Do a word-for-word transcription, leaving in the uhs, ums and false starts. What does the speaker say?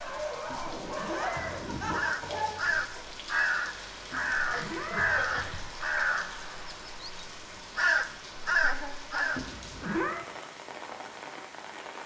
(no speech)